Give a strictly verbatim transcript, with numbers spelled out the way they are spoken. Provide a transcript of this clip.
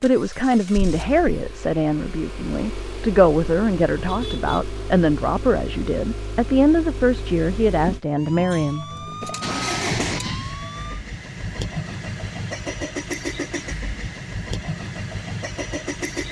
But it was kind of mean to Harriet, said Anne rebukingly, to go with her and get her talked about, and then drop her as you did. At the end of the first year, he had asked Anne to marry him.